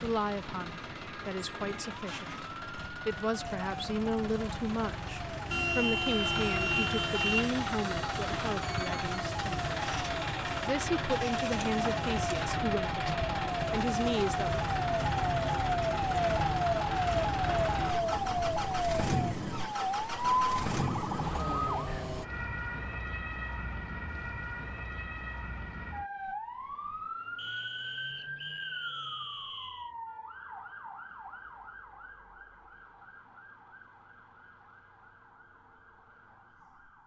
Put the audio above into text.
rely upon it. That is quite sufficient." It was perhaps even a little too much. From the king's hand he took the gleaming helmet that held the dragon's temper. This he put into the hands of Theseus, who went with him, and his knees that